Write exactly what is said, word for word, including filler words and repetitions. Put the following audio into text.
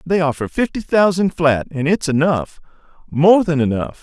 They offer fifty thousand dollars flat, and it's enough. More than enough.